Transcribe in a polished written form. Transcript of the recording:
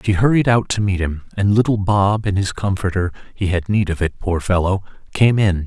She hurried out to meet him, and little Bob and his comforter, he had need of it, poor fellow, came in